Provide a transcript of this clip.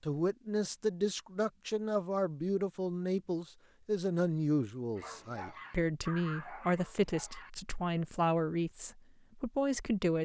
To witness the destruction of our beautiful Naples is an unusual sight. Appeared to me are the fittest to twine flower wreaths. But boys could do it.